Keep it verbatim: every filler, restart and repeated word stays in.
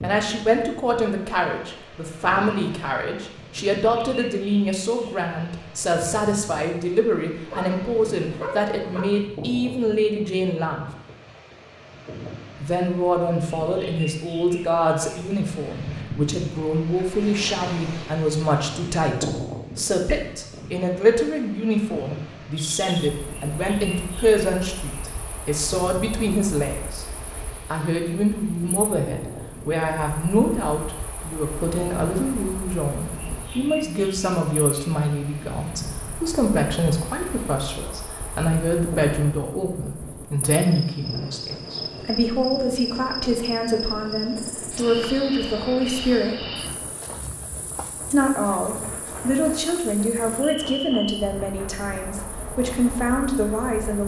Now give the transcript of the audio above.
And as she went to court in the carriage, the family carriage, she adopted a demeanor so grand, self-satisfied, deliberate, and imposing that it made even Lady Jane laugh. Then Rawdon followed in his old guard's uniform, which had grown woefully shabby and was much too tight. Sir Pitt, in a glittering uniform, descended and went into Curzon Street, his sword between his legs. I heard you in the room overhead, where I have no doubt you were putting a little rouge on. You must give some of yours to my Lady Gaunt, whose complexion is quite preposterous, and I heard the bedroom door open, and then you came downstairs. And behold, as he clapped his hands upon them, they were filled with the Holy Spirit. Not all. Little children do have words given unto them many times, which confound the wise and the